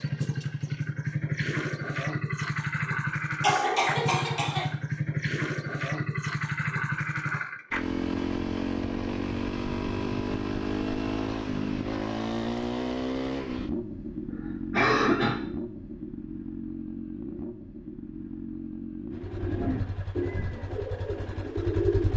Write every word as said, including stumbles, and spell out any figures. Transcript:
(no speech)